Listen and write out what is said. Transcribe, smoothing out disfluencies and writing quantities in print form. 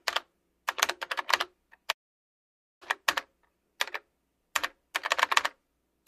(no speech)